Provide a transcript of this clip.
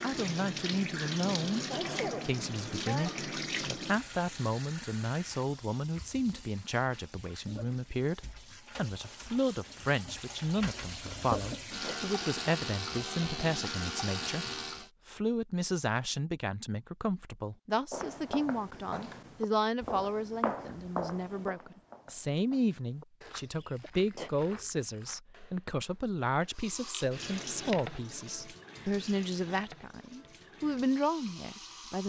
I don't like to leave you alone," Katy was beginning, but at that moment a nice old woman who seemed to be in charge of the waiting room appeared, and with a flood of French which none of them could follow, but which was evidently sympathetic in its nature, flew at Mrs. Ashe and began to make her comfortable. Thus, as the king walked on, his line of followers lengthened and was never broken. The same evening she took her big gold scissors and cut up a large piece of silk into small pieces. Personages of that kind, who have been drawn here by the